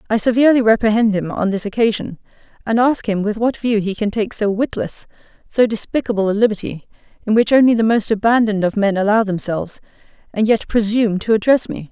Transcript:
I severely reprehend him on this occasion, and ask him with what view he can take so witless, so despicable a liberty, in which only the most abandoned of men allow themselves, and yet presume to address me.